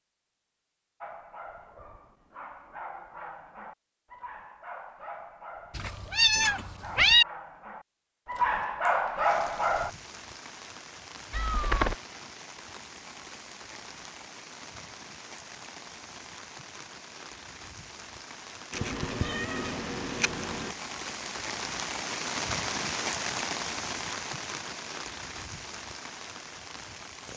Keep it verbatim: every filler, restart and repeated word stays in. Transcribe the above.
(no speech)